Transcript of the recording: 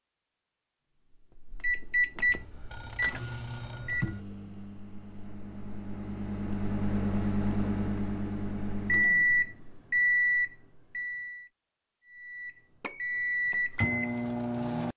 (no speech)